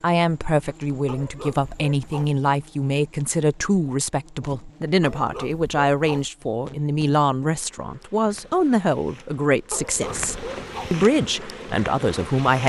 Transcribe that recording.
I am perfectly willing to give up anything in life you may consider too respectable. The dinner party, which I arranged for in the Milan restaurant, was, on the whole, a great success. Bridge, and others of whom I had